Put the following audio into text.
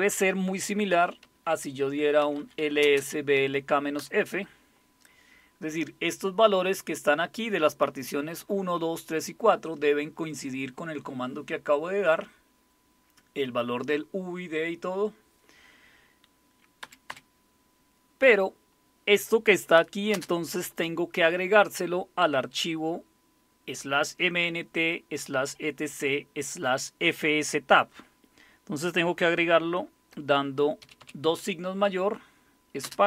Debe ser muy similar a si yo diera un LSBLK-F. Es decir, estos valores que están aquí de las particiones 1, 2, 3 y 4 deben coincidir con el comando que acabo de dar. El valor del UID y todo. Pero esto que está aquí entonces tengo que agregárselo al archivo /mnt/etc/fstab. Entonces tengo que agregarlo dando 2 signos mayor, espacio.